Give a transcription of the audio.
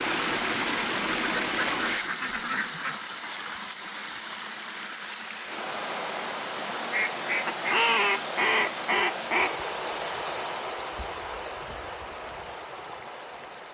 (no speech)